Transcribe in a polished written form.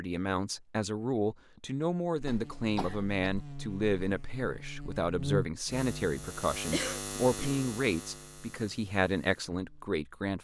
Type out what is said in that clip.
amounts, as a rule, to no more than the claim of a man to live in a parish without observing sanitary precautions or paying rates because he had an excellent great-grandfather.